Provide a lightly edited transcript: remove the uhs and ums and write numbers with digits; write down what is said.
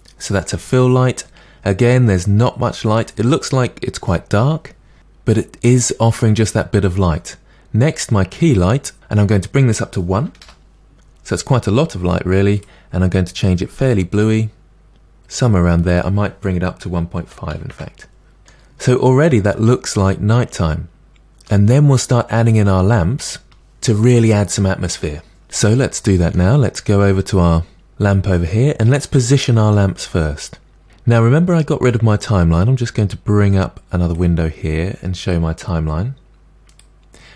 So that's a fill light. Again, there's not much light. It looks like it's quite dark, but it is offering just that bit of light. Next, my key light, and I'm going to bring this up to 1. So it's quite a lot of light really, and I'm going to change it fairly bluey. Somewhere around there. I might bring it up to 1.5 in fact. So already that looks like nighttime. And then we'll start adding in our lamps to really add some atmosphere. So let's do that now. Let's go over to our lamp over here and let's position our lamps first. Now remember I got rid of my timeline. I'm just going to bring up another window here and show my timeline.